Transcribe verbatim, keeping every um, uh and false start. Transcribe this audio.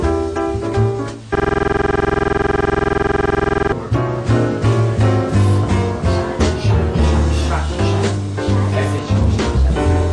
(no speech)